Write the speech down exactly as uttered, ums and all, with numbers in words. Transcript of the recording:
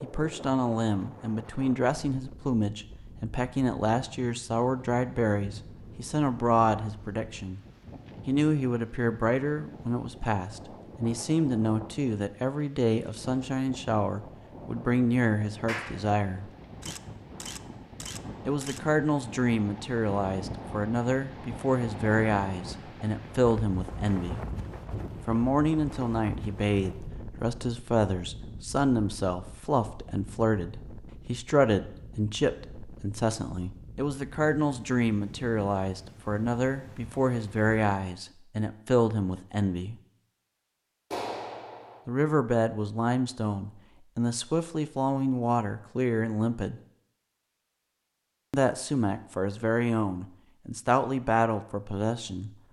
He perched on a limb, and between dressing his plumage and pecking at last year's sour dried berries, he sent abroad his prediction. He knew he would appear brighter when it was past, and he seemed to know too that every day of sunshine and shower would bring nearer his heart's desire. It was the cardinal's dream materialized for another before his very eyes, and it filled him with envy. From morning until night he bathed, dressed his feathers, sunned himself, fluffed and flirted. He strutted and chipped incessantly. It was the cardinal's dream materialized for another before his very eyes, and it filled him with envy. The riverbed was limestone, and the swiftly flowing water clear and limpid. That sumac for his very own, and stoutly battled for possession,